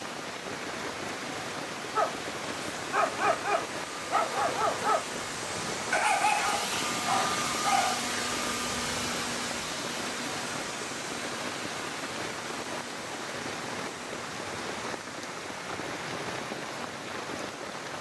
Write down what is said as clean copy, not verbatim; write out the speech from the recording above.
(no speech)